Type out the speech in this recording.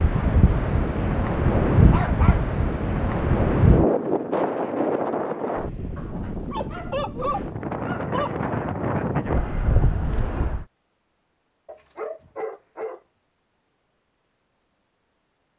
(no speech)